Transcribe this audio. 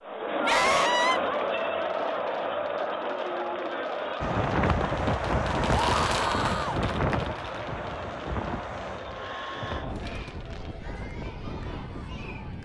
(no speech)